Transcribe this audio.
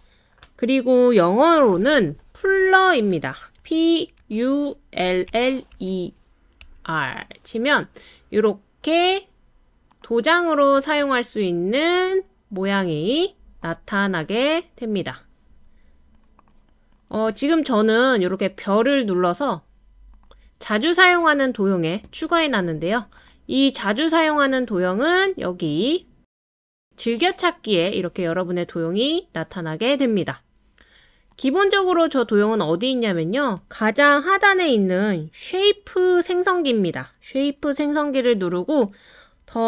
그리고 영어로는 풀러입니다. P-U-L-L-E-R 치면 이렇게 도장으로 사용할 수 있는 모양이 나타나게 됩니다. 지금 저는 이렇게 별을 눌러서 자주 사용하는 도형에 추가해 놨는데요. 이 자주 사용하는 도형은 여기 즐겨찾기에 이렇게 여러분의 도형이 나타나게 됩니다. 기본적으로 저 도형은 어디 있냐면요. 가장 하단에 있는 쉐이프 생성기입니다. 쉐이프 생성기를 누르고 더